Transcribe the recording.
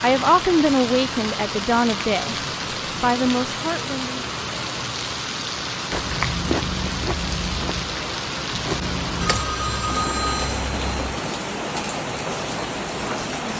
I have often been awakened at the dawn of day by the most heartrending